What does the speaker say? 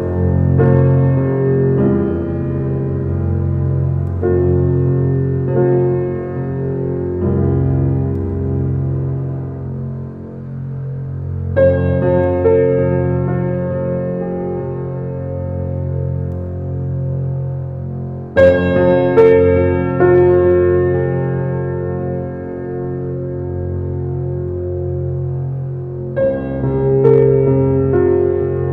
(no speech)